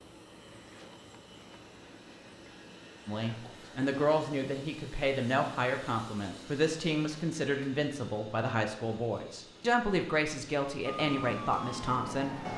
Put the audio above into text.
And the girls knew that he could pay them no higher compliment, for this team was considered invincible by the high school boys. "Don't believe Grace is guilty at any rate," thought Miss Thompson.